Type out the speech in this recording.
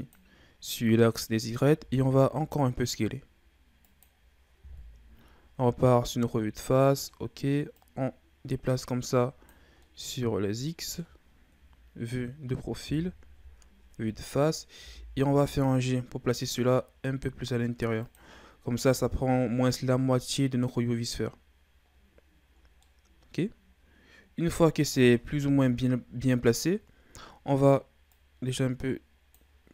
sur l'axe des Y et on va encore un peu scaler. On repart sur une revue de face, ok, on déplace comme ça sur les X, vue de profil, vue de face, et on va faire un G pour placer cela un peu plus à l'intérieur. Comme ça, ça prend moins la moitié de notre UV sphère. Ok. Une fois que c'est plus ou moins bien placé, on va déjà un peu